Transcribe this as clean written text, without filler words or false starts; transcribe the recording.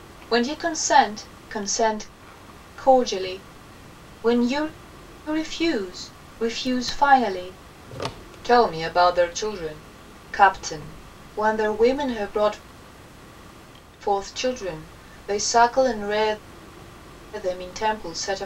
When you consent, consent cordially. When you refuse, refuse finally. Tell me about their children. Captain. When their women have brought forth children, they suckle and rear them in temples set